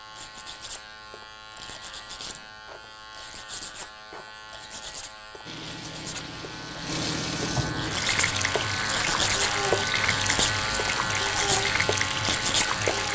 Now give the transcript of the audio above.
(no speech)